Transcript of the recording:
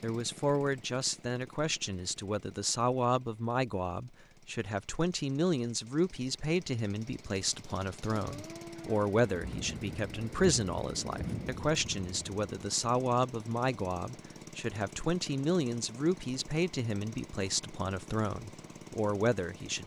There was forward just then a question as to whether the Sawab of Maigwab should have 20 millions of rupees paid to him and be placed upon a throne, or whether he should be kept in prison all his life. A question as to whether the Sawab of Maigwab should have 20 millions of rupees paid to him and be placed upon a throne, or whether he should